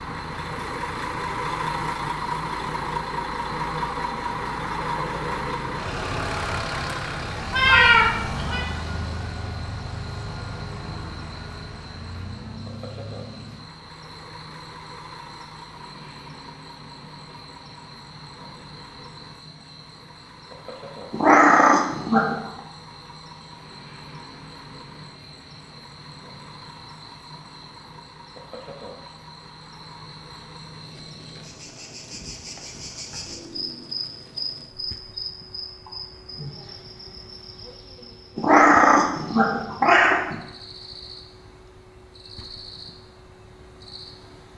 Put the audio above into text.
(no speech)